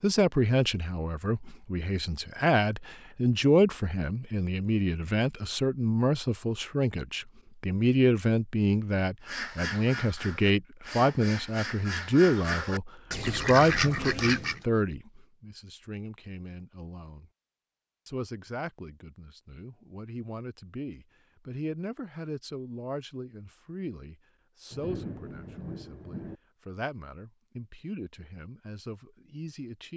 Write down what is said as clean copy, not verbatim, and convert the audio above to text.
This apprehension, however, we hasten to add, enjoyed for him in the immediate event a certain merciful shrinkage, the immediate event being that at Lancaster Gate, 5 minutes after his due arrival, prescribed him for 8:30. Mrs. Stringham came in alone. This was exactly, goodness knew, what he wanted to be, but he had never had it so largely and freely, so supernaturally simply, for that matter, imputed to him as of easy achievement.